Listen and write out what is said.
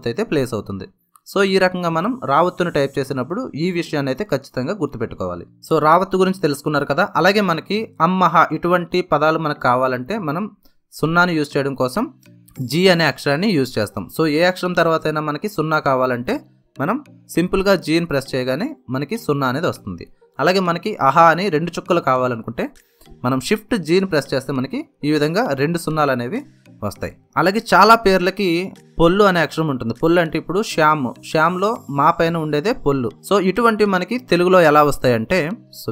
అయితే ప్లేస్ అవుతుంది. సో ఈ రకంగా మనం రావత్తును టైప్ చేసినప్పుడు ఈ విషయాన్ని అయితే ఖచ్చితంగా గుర్తుపెట్టుకోవాలి. సో రావత్తు గురించి తెలుసుకున్నారు కదా. అలాగే మనకి అమ్మహ ఇటువంటి పదాలు మనకు కావాలంటే మనం సున్నాని యూజ్ చేయడం కోసం జీ అనే అక్షరాన్ని యూజ్ చేస్తాం. సో ఏ అక్షరం తర్వాత అయినా మనకి సున్నా కావాలంటే మనం సింపుల్గా జీని ప్రెస్ చేయగానే మనకి సున్నా అనేది వస్తుంది. అలాగే మనకి అహా అని 2 చుక్కలు కావాలనుకుంటే మనం షిఫ్ట్ జీని ప్రెస్ చేస్తే మనకి ఈ విధంగా 2 సున్నాలు అనేవి వస్తాయి. అలాగే చాలా పేర్లకి పొల్లు అనే అక్షరం ఉంటుంది. పొల్లు అంటే ఇప్పుడు శ్యామ్లో మా పైన ఉండేదే పొల్లు. సో ఇటువంటి మనకి తెలుగులో ఎలా వస్తాయంటే